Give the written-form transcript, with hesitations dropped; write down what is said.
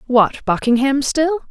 What, Buckingham still?